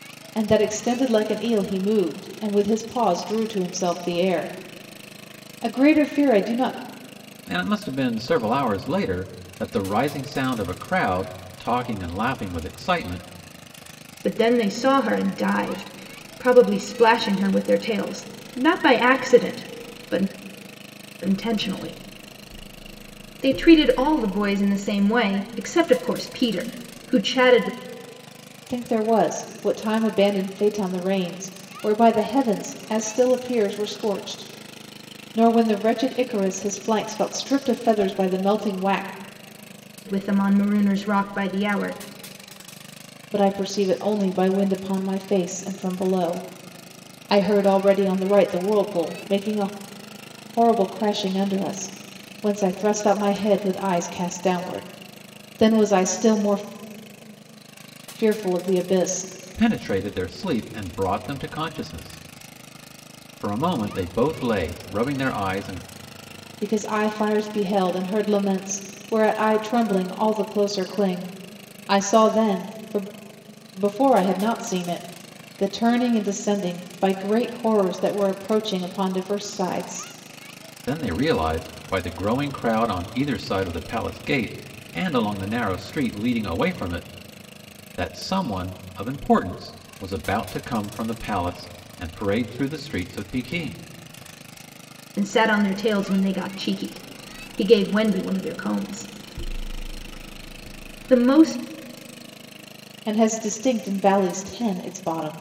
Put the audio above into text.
and that extended like an eel he moved, and with his paws drew to himself the air. A greater fear I do not... And it must have been several hours later that the rising sound of a crowd, talking and laughing with excitement. But then they saw her and dived, probably splashing her with their tails, not by accident, but intentionally. They treated all the boys in the same way, except of course Peter, who chatted with... I think there was, what time abandoned Phaeton the reins, whereby the heavens, as still appears, were scorched. Nor when the wretched Icarus his flanks felt stripped of feathers by the melting whack, with them on Marooner's rock by the hour. But I perceive it only by wind upon my face and from below. I heard already on the right the whirlpool, making a horrible crashing under us, whence I thrust out my head with eyes cast downward. Then was I still more fearful of the abyss. Penetrated their sleep and brought them to consciousness. For a moment they both lay, rubbing their eyes and... Because I fires beheld and heard laments, whereat I trembling all the closer cling. I saw then, for before I had not seen it, the turning and descending by great horrors that were approaching upon diverse sides. Then they realized, by the growing crowd on either side of the palace gate, and along the narrow street leading away from it, that someone of importance was about to come from the palace and parade through the streets of Peking. And sat on their tails when they got cheeky. He gave Wendy one of their combs. The most... And has distinct in valleys 10 its bottom.